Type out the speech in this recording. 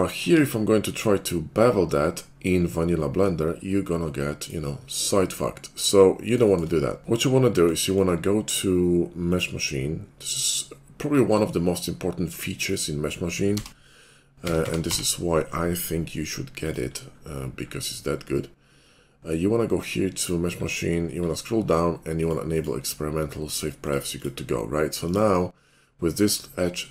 Here, if I'm going to try to bevel that in Vanilla Blender, you're gonna get, side fucked. So you don't want to do that. What you want to do is you want to go to Mesh Machine. This is probably one of the most important features in Mesh Machine. And this is why I think you should get it, because it's that good. You want to go here to Mesh Machine, you want to scroll down, and you want to enable experimental save prefs. You're good to go, right? So now, with this edge